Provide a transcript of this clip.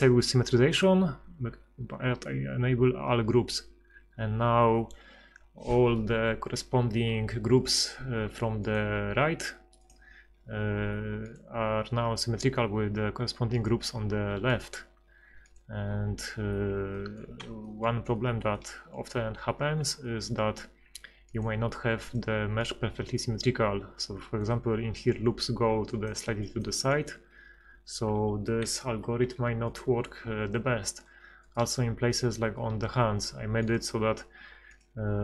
table symmetrization, but I enable all groups, and now all the corresponding groups from the right are now symmetrical with the corresponding groups on the left. And one problem that often happens is that you may not have the mesh perfectly symmetrical. So for example, in here loops go to the slightly to the side, so this algorithm might not work the best. Also in places like on the hands, I made it so that